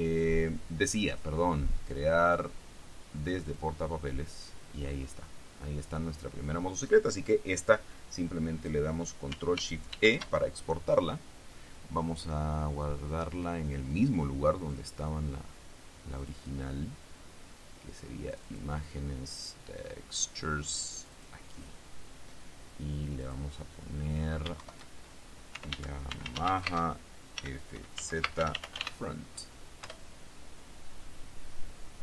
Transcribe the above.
Decía, perdón, crear desde portapapeles. Y ahí está. Ahí está nuestra primera motocicleta. Así que esta simplemente le damos Control-Shift-E para exportarla. Vamos a guardarla en el mismo lugar donde estaba la original, que sería imágenes, textures, aquí. Y le vamos a poner Yamaha FZ Front.